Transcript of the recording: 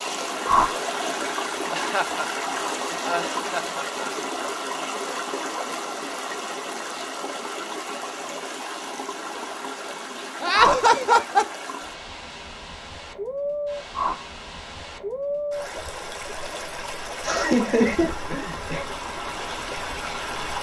(no speech)